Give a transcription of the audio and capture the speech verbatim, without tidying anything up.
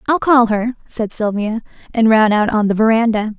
"I'll call her," said Sylvia, and ran out on the veranda.